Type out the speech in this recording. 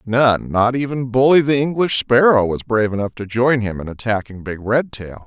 None, not even Bully the English Sparrow, was brave enough to join him in attacking Big Redtail.